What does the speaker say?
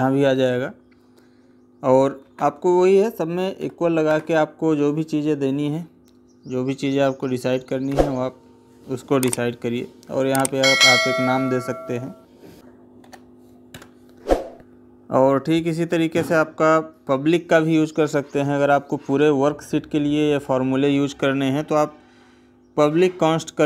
यहाँ भी आ जाएगा। और आपको वही है, सब में इक्वल लगा के आपको जो भी चीज़ें देनी है, जो भी चीज़ें आपको डिसाइड करनी है, वो आप उसको डिसाइड करिए। और यहाँ पे आप एक नाम दे सकते हैं। और ठीक इसी तरीके से आपका पब्लिक का भी यूज़ कर सकते हैं। अगर आपको पूरे वर्कशीट के लिए ये फार्मूले यूज करने हैं तो आप पब्लिक कॉन्स्ट